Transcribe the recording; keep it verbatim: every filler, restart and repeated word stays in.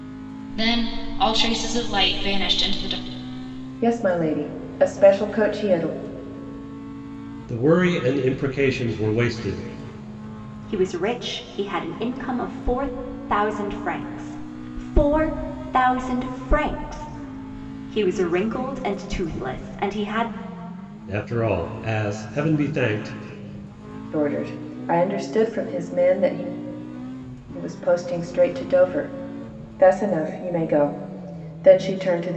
Then, all traces of light vanished into the dark. Yes, my lady. A special coach Hiedel. The worry and imprecations were wasted. He was rich. He had an income of four thousand francs. Four thousand francs! He was wrinkled and toothless, and he had... After all, as, heaven be thanked... Ordered. I understood from his man that he, he was posting straight to Dover. That's enough. You may go. Then she turned to the